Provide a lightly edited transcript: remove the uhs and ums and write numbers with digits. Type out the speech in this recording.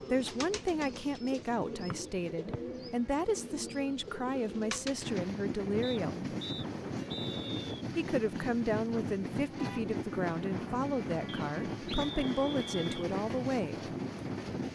"There's one thing I can't make out," I stated, "and that is the strange cry of my sister in her delirium." He could have come down within 50 feet of the ground and followed that car, pumping bullets into it all the way.